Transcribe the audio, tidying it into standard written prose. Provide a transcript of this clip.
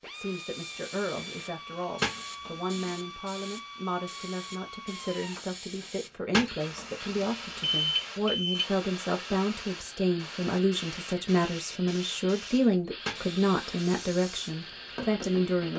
It seems that Mr. Earle is, after all, the one man in Parliament modest enough not to consider himself to be fit for any place that can be offered to him." Wharton had felt himself bound to abstain from allusion to such matters from an assured feeling that he could not, in that direction, effect an enduring